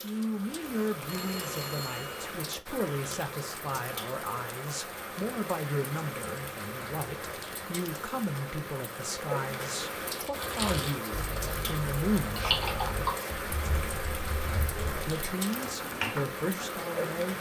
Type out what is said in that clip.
You mere breeds of the night, which poorly satisfy our eyes, more by your number than your light, you common people of the skies, what are you when the moon shines? The trees, their first ray